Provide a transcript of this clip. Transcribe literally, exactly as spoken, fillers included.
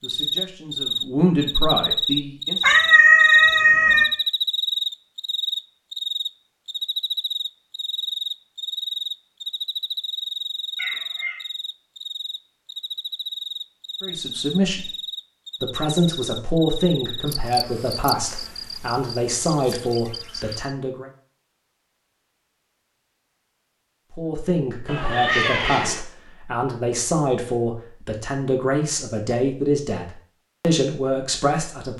The suggestions of wounded pride. The inst- grace of submission. The present was a poor thing compared with the past, and they sighed for the tender grace. Poor thing compared with the past, and they sighed for the tender grace of a day that is dead. Vision were expressed at a